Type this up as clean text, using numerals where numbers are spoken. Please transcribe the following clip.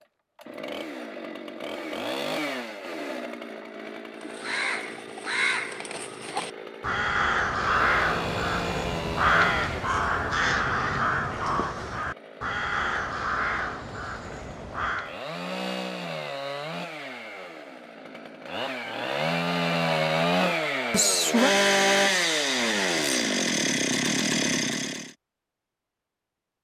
(no speech)